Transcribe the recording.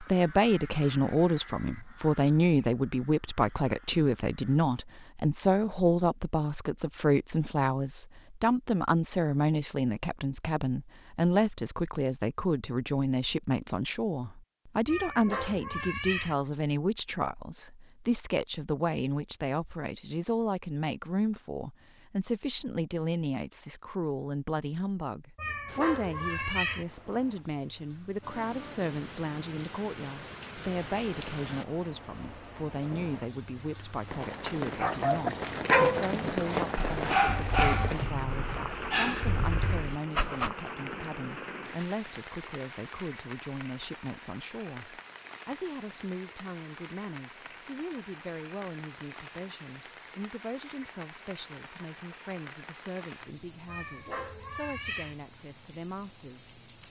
They obeyed occasional orders from him, for they knew they would be whipped by Claggett Chew if they did not, and so hauled up the baskets of fruits and flowers, dumped them unceremoniously in the captain's cabin, and left as quickly as they could to rejoin their shipmates on shore. I do not undertake to give details of any witch trials. This sketch of the way in which they operated is all I can make room for, and sufficiently delineates this cruel and bloody humbug. One day he was passing a splendid mansion with a crowd of servants lounging in the courtyard. They obeyed occasional orders from him, for they knew they would be whipped by Claggett Chew if they did not, and so hauled up the baskets of fruits and flowers, dumped them unceremoniously in the captain's cabin, and left as quickly as they could to rejoin their shipmates on shore. As he had a smooth tongue and good manners, he really did very well in his new profession, and he devoted himself specially to making friends with the servants in big houses, so as to gain access to their masters.